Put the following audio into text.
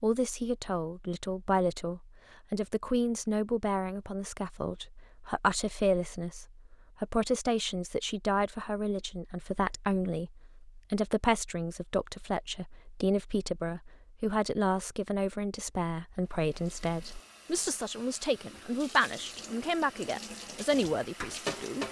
All this he had told, little by little, and of the Queen's noble bearing upon the scaffold, her utter fearlessness, her protestations that she died for her religion and for that only, and of the pesterings of Dr. Fletcher, Dean of Peterborough, who had at last given over in despair and prayed instead. Mr. Sutton was taken and was banished, and came back again, as any worthy priest would do,